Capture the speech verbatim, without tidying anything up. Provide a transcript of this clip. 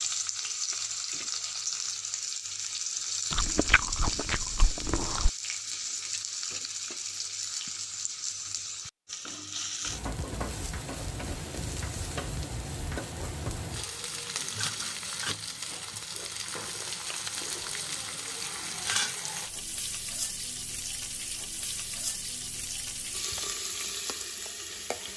(no speech)